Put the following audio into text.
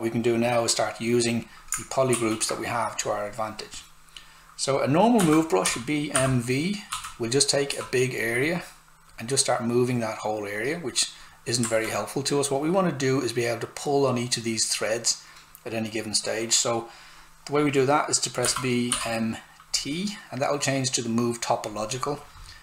we can do now is start using the polygroups that we have to our advantage. So a normal move brush, BMV, will just take a big area and just start moving that whole area, which isn't very helpful to us. What we want to do is be able to pull on each of these threads at any given stage. So the way we do that is to press BMT, and that will change to the move topological.